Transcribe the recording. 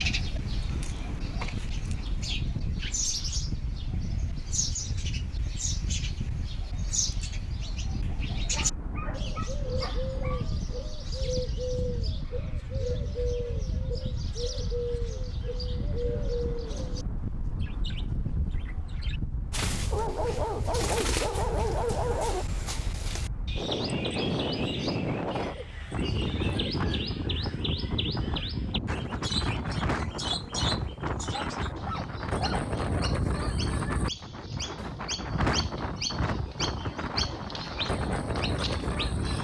(no speech)